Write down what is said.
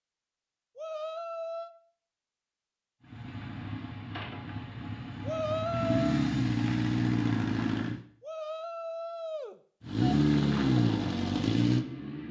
(no speech)